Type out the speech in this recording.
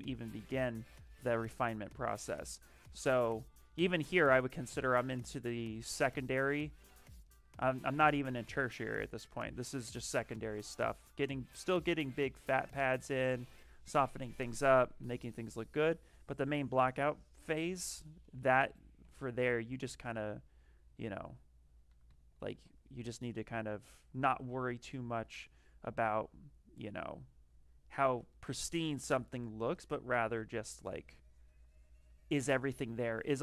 even begin the refinement process. So even here, I would consider I'm into the secondary. I'm not even in tertiary at this point. This is just secondary stuff. Still getting big fat pads in, softening things up, making things look good. But the main blockout phase, you just kind of, like you just need to kind of not worry too much about, how pristine something looks, but rather just like, is everything there? Is